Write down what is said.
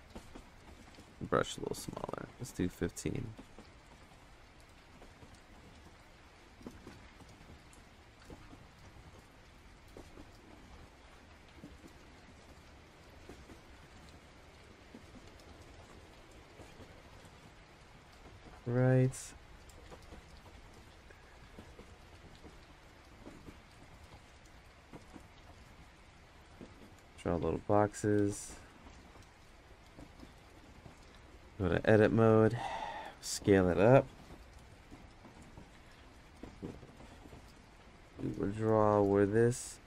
Brush a little smaller. Let's do 15. Right. Draw little boxes. Go to edit mode. Scale it up. We will draw where this